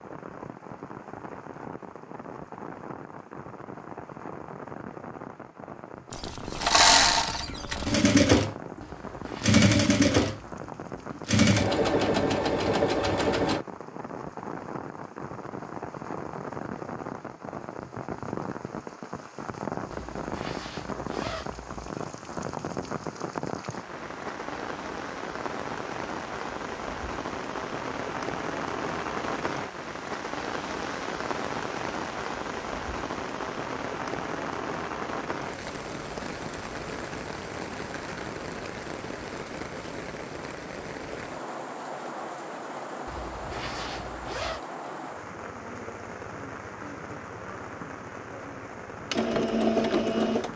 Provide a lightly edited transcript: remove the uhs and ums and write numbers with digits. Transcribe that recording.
(no speech)